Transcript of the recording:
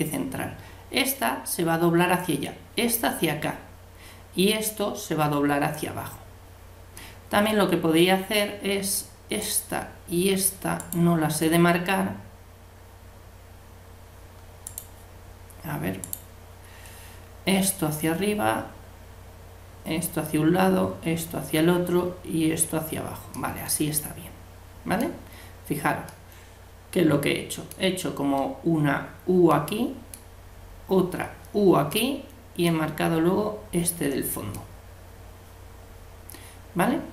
central. Esta se va a doblar hacia allá, esta hacia acá, y esto se va a doblar hacia abajo. También lo que podría hacer es esta y esta no las he de marcar. A ver, esto hacia arriba, esto hacia un lado, esto hacia el otro y esto hacia abajo. Vale, así está bien, ¿vale? Fijaros, ¿qué es lo que he hecho? He hecho como una U aquí, otra U aquí y he marcado luego este del fondo, ¿vale?